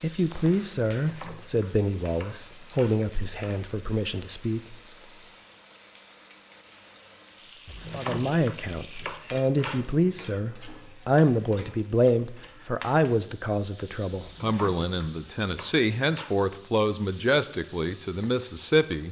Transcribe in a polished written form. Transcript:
"If you please, sir," said Binny Wallace, holding up his hand for permission to speak. "On my account, and if you please, sir, I'm the boy to be blamed, for I was the cause of the trouble." Cumberland in the Tennessee henceforth flows majestically to the Mississippi,